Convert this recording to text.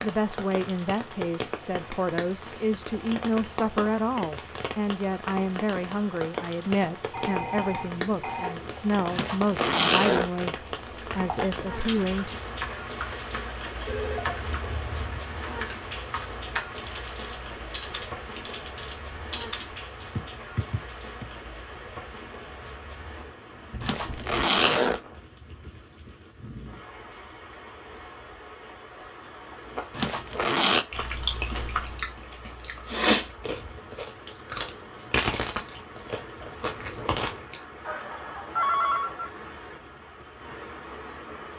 "The best way in that case," said Porthos, "is to eat no supper at all; and yet I am very hungry, I admit, and everything looks and smells most invitingly, as if appealing to